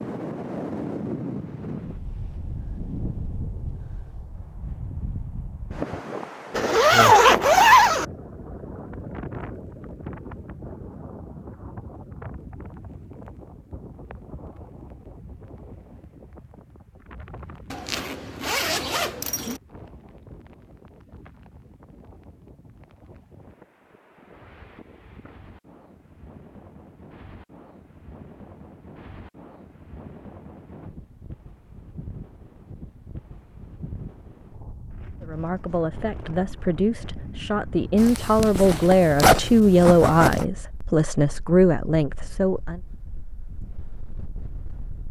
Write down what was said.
The remarkable effect thus produced shot the intolerable glare of 2 yellow eyes. Listlessness grew at length so